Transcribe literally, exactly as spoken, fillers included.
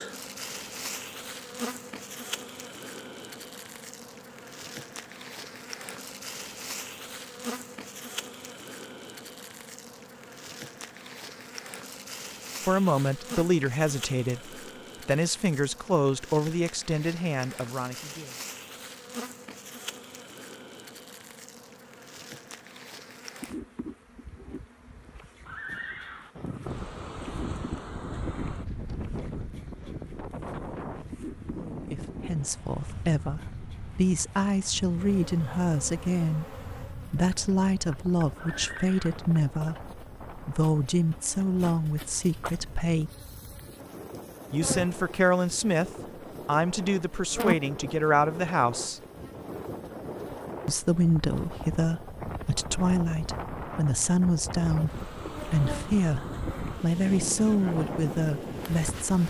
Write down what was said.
For a moment, the leader hesitated. Then his fingers closed over the extended hand of Ronicky Dean. If henceforth ever these eyes shall read in hers again that light of love which faded never, though dimmed so long with secret pain. You send for Carolyn Smith. I'm to do the persuading to get her out of the house. Close the window hither at twilight, when the sun was down, and fear my very soul would wither, lest some